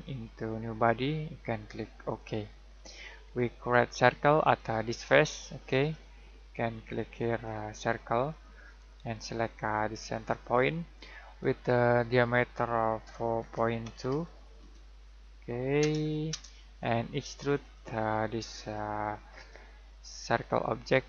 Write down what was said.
into new body, you can click OK. We create circle at this face. Okay, you can click here circle and select the center point with the diameter of 4.2. Okay, and extrude this circle object